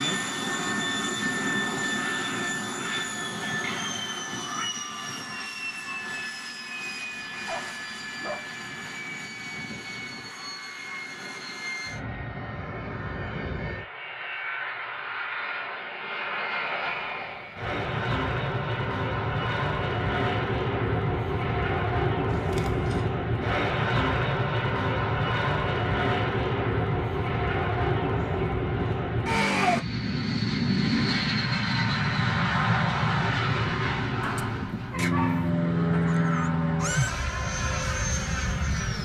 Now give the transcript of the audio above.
(no speech)